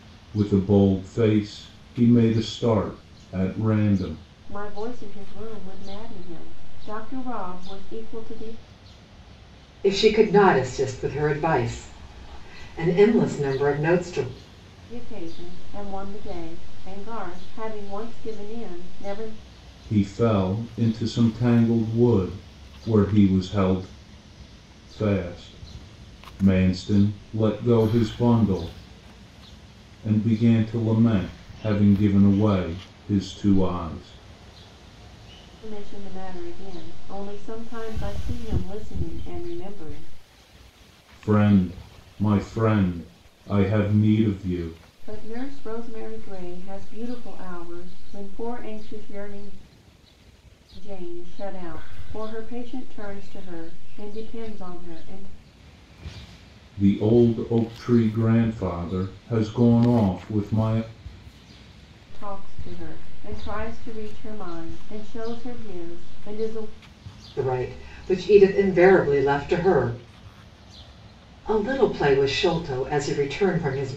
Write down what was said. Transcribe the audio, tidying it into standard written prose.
With a bold face, he made a start at random. My voice in his room would madden him. Dr. Robb was equal to the... If she could not assist with her advice, an endless number of notes to the occasion and won the day, and Garth, having once given in, never... He fell into some tangled wood where he was held fast. Manston let go his bundle and began to lament having given away his 2 eyes. I mention the matter again, only sometimes I see him listening and remembering. Friend, my friend, I have need of you. But Nurse Rosemary Gray has beautiful hours when poor anxious yearning Jane is shut out, for her patient turns to her and depends on her. And the old oak tree grandfather has gone off with my... Talks to her and tries to reach her mind and shows her his and is a... The right, which Edith invariably left to her. A little play with Sholto as he returned from his